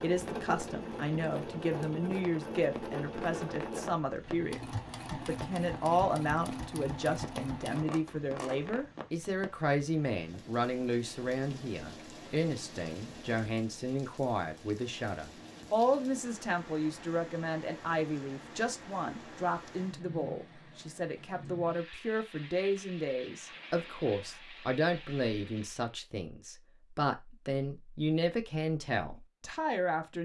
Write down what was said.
It is the custom, I know, to give them a New Year's gift and a present at some other period. But can it all amount to a just indemnity for their labor? Is there a crazy man running loose around here? Ernestine Johansson inquired with a shudder. Old Mrs. Temple used to recommend an ivy leaf, just one, dropped into the bowl. She said it kept the water pure for days and days. Of course, I don't believe in such things, but then you never can tell. Tire after